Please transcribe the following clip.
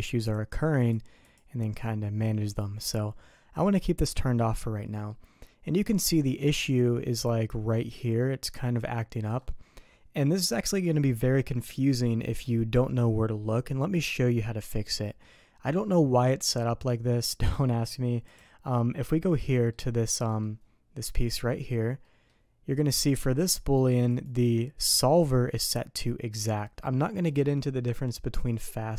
issues are occurring and then kind of manage them. So I want to keep this turned off for right now. And you can see the issue is like right here. It's kind of acting up. And this is actually going to be very confusing if you don't know where to look. And let me show you how to fix it. I don't know why it's set up like this. Don't ask me. If we go here to this this piece right here, you're going to see for this Boolean, the solver is set to exact. I'm not going to get into the difference between fast